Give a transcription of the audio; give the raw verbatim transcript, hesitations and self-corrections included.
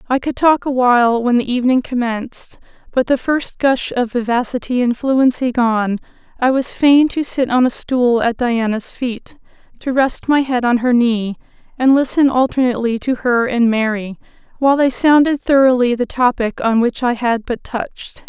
I could talk a while when the evening commenced, but the first gush of vivacity and fluency gone, I was fain to sit on a stool at Diana's feet, to rest my head on her knee, and listen alternately to her and Mary, while they sounded thoroughly the topic on which I had but touched.